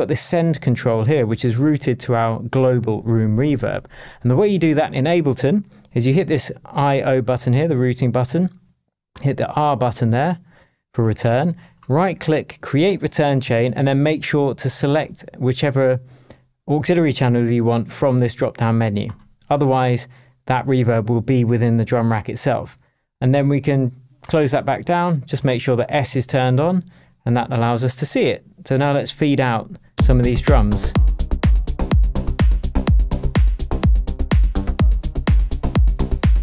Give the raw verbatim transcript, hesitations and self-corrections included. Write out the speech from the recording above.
but this send control here, which is routed to our global room reverb. And the way you do that in Ableton is you hit this I O button here, the routing button, hit the R button there for return, right click, create return chain, and then make sure to select whichever auxiliary channel you want from this drop down menu. Otherwise, that reverb will be within the drum rack itself. And then we can close that back down, just make sure that S is turned on, and that allows us to see it. So now let's feed out some of these drums.